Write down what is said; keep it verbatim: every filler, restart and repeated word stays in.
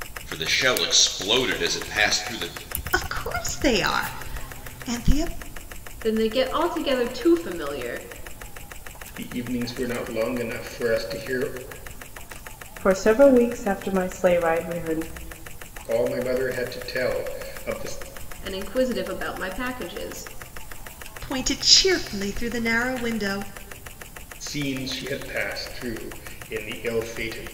For the shell exploded as it passed through the... Of course they are. Anthea? Then they get altogether too familiar. The evenings were not long enough for us to hear... For several weeks after my sleigh ride, we heard... all my mother had to tell of the... and inquisitive about my packages. Pointed cheerfully through the narrow window. Scenes she had passed through in the ill-fated